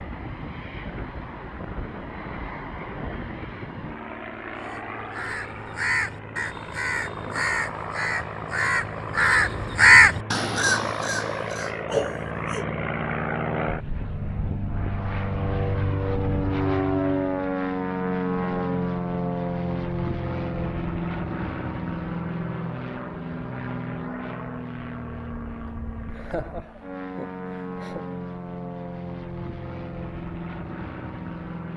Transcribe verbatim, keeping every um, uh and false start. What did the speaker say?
Ha ha.